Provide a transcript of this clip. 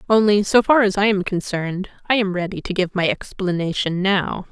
Only, so far as I am concerned, I am ready to give my explanation now.